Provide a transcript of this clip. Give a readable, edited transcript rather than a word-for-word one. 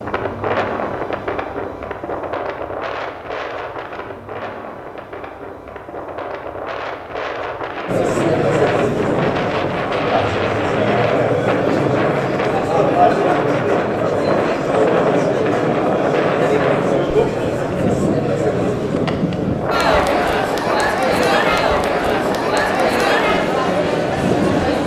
(no speech)